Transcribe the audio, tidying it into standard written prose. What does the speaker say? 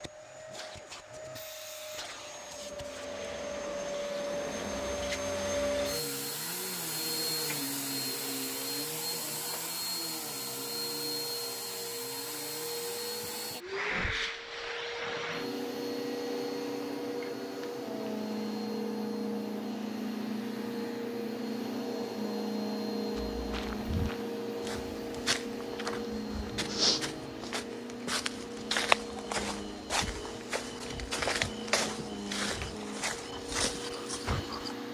(no speech)